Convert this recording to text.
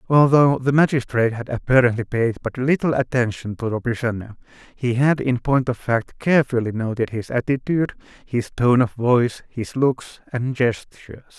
Although the magistrate had apparently paid but little attention to the prisoner, he had in point of fact carefully noted his attitude, his tone of voice, his looks and gestures.